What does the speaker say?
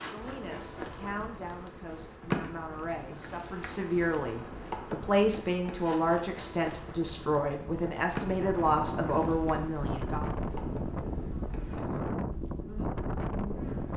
Salinas, a town down the coast near Monterey, suffered severely, the place being to a large extent destroyed, with an estimated loss of over $1 million.